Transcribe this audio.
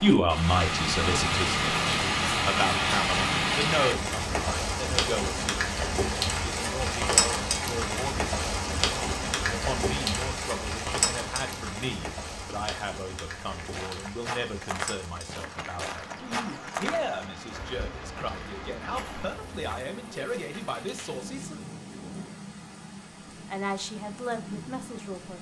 You are mighty solicitous. About Pamela. The nose must find. Let her go with me. On me more trouble than she can have had from me, but I have overcome the war and will never concern myself about her. Here, Mrs. Jervis, cried he again, how perfectly I am interrogated by this saucy son. And as she had left with Mrs. Roper,